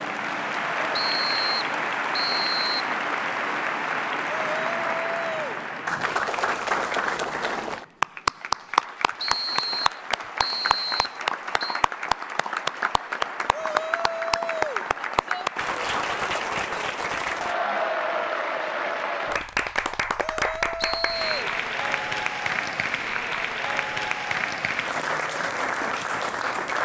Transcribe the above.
(no speech)